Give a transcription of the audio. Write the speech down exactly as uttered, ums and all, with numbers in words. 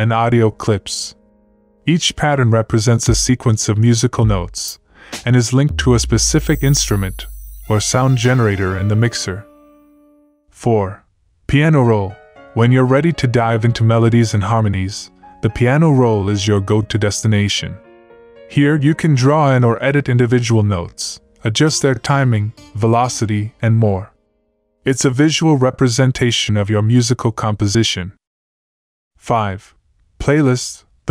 and audio clips. Each pattern represents a sequence of musical notes and is linked to a specific instrument or sound generator in the mixer. four. Piano roll. When you're ready to dive into melodies and harmonies, the piano roll is your go-to destination. Here you can draw in or edit individual notes, adjust their timing, velocity, and more. It's a visual representation of your musical composition. five. Playlist.